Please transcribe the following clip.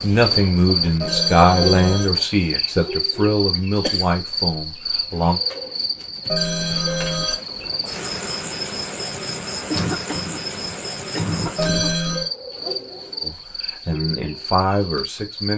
Nothing moved in sky, land, or sea except a frill of milk-white foam along and in 5 or 6 minutes